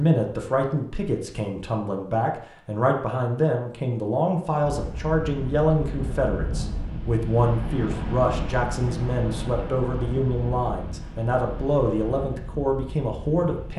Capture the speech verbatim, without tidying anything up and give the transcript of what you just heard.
In a minute, the frightened pickets came tumbling back, and right behind them came the long files of charging, yelling Confederates. With one fierce rush, Jackson's men swept over the Union lines, and at a blow the eleventh Corps became a horde of